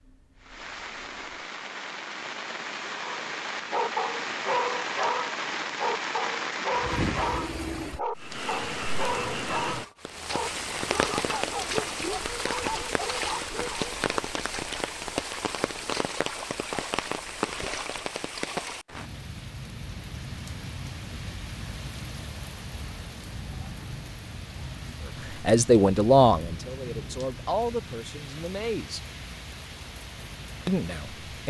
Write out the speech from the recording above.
As they went along until they had absorbed all the persons in the maze. Didn't know.